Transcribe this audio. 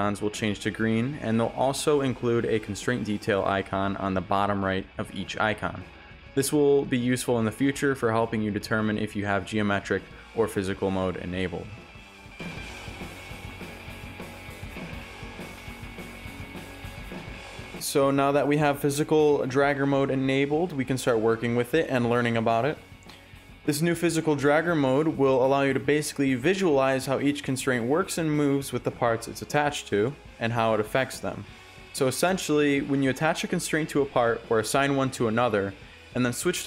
icons will change to green, and they'll also include a constraint detail icon on the bottom right of each icon. This will be useful in the future for helping you determine if you have geometric or physical mode enabled. So now that we have physical dragger mode enabled, we can start working with it and learning about it. This new physical dragger mode will allow you to basically visualize how each constraint works and moves with the parts it's attached to and how it affects them. So essentially, when you attach a constraint to a part or assign one to another and then switch